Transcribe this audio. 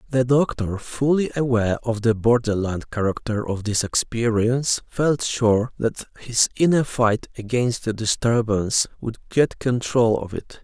The doctor, fully aware of the borderline character of this experience, felt sure that his inner fight against the disturbance would get control of it.